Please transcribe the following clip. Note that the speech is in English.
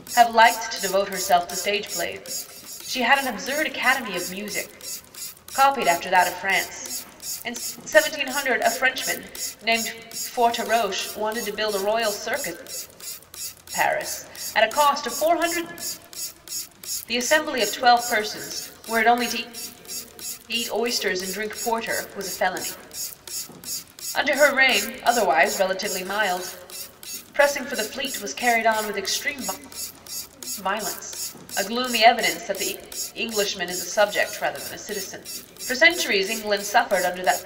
have liked to devote herself to stage plays. She had an absurd academy of music, copied after that of France. In 1700, a Frenchman named Forteroche wanted to build a royal circus in Paris at a cost of 400. The assembly of 12 persons, were it only to eat oysters and drink porter, was a felony. Under her reign, otherwise relatively mild, pressing for the fleet was carried on with extreme violence, a gloomy evidence that the Englishman is a subject rather than a citizen. For centuries, England suffered under that